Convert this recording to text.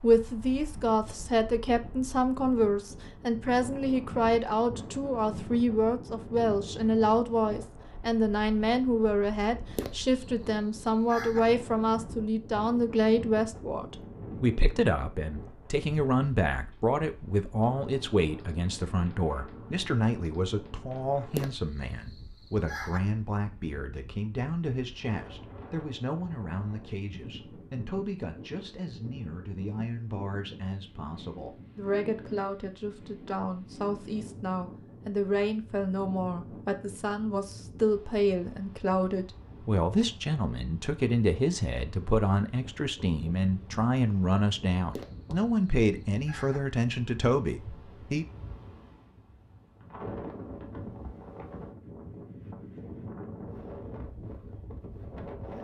With these Goths had the captain some converse, and presently he cried out 2 or 3 words of Welsh in a loud voice, and the 9 men who were ahead shifted them somewhat away from us to lead down the glade westward. We picked it up and, taking a run back, brought it with all its weight against the front door. Mr. Knightley was a tall, handsome man, with a grand black beard that came down to his chest. There was no one around the cages, and Toby got just as near to the iron bars as possible. The ragged cloud had drifted down southeast now, and the rain fell no more, but the sun was still pale and clouded. Well, this gentleman took it into his head to put on extra steam and try and run us down. No one paid any further attention to Toby.